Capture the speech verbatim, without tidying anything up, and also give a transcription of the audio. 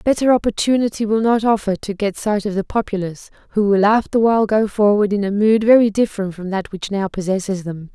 better opportunity will not offer to get sight of the populace, who will after a while go forward in a mood very different from that which now possesses them.